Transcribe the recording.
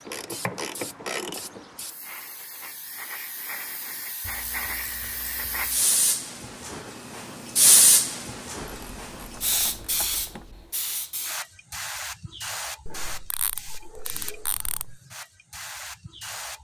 (no speech)